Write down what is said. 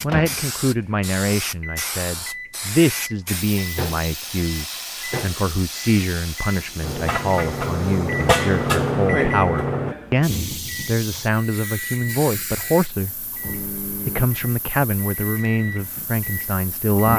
When I had concluded my narration, I said, "This is the being whom I accuse, and for whose seizure and punishment I call upon you to exert your whole power." Again, there's a sound as of a human voice, but hoarser. It comes from the cabin where the remains of Frankenstein still lie.